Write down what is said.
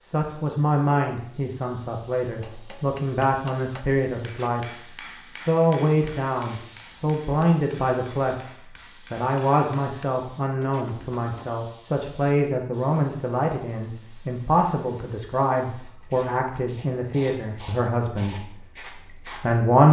Such was my mind, he sums up later, looking back on this period of his life, so weighed down, so blinded by the flesh, that I was myself unknown to myself. Such plays as the Romans delighted in, impossible to describe, were acted in the theatre. Her husband, and one